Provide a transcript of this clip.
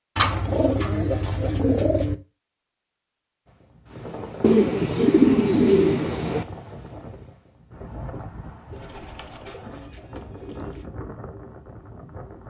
(no speech)